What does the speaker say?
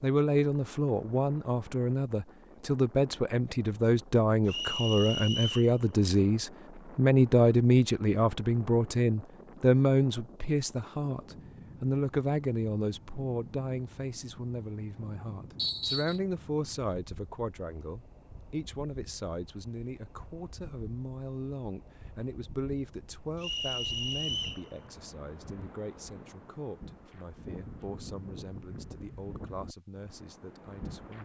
They were laid on the floor, one after another, till the beds were emptied of those dying of cholera and every other disease. Many died immediately after being brought in. Their moans would pierce the heart, and the look of agony on those poor dying faces will never leave my heart. Surrounding the four sides of a quadrangle, each one of its sides was nearly 1/4 mile long, and it was believed that 12,000 men could be exercised in the great central court, which I fear bore some resemblance to the old class of nurses that I described.